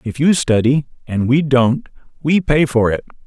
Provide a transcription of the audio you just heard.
If you study and we don't, we pay for it.